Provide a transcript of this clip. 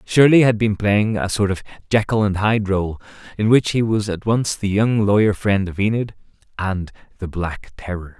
Shirley had been playing a sort of Jekyll and Hyde role, in which he was at once the young lawyer friend of Enid and the Black Terror.